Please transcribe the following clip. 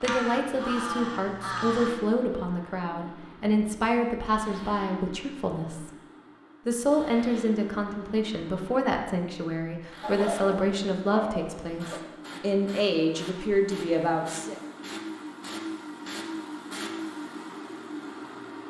The delights of these two hearts overflowed upon the crowd and inspired the passers-by with cheerfulness. The soul enters into contemplation before that sanctuary where the celebration of love takes place. In age, it appeared to be about 6.